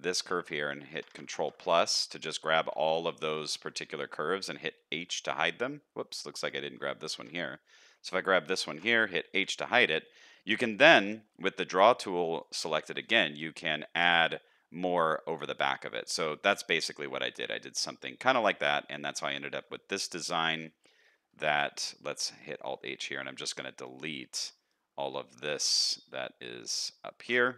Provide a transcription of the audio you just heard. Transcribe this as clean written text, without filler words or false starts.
this curve here and hit Control plus to just grab all of those particular curves and hit H to hide them. Whoops, looks like I didn't grab this one here. So if I grab this one here, hit H to hide it, you can then, with the draw tool selected again, you can add more over the back of it. So that's basically what I did. I did something kind of like that, and that's how I ended up with this design that, let's hit Alt H here, and I'm just going to delete all of this that is up here.